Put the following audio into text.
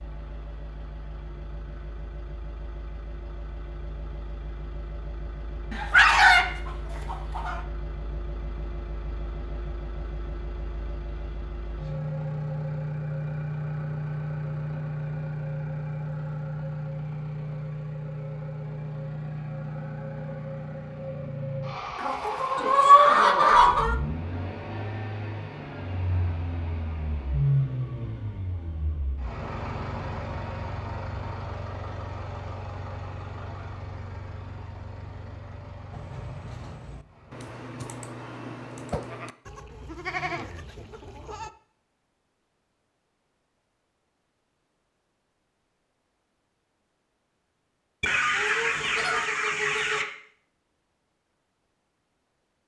(no speech)